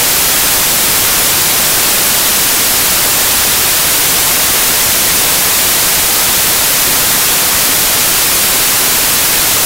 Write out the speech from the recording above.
(no speech)